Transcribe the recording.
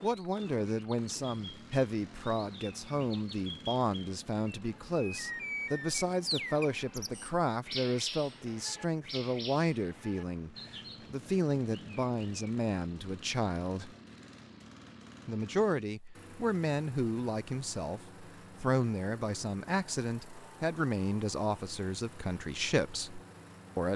What wonder that when some heavy prod gets home, the bond is found to be close, that besides the fellowship of the craft, there is felt the strength of a wider feeling, the feeling that binds a man to a child. The majority were men who, like himself, thrown there by some accident, had remained as officers of country ships,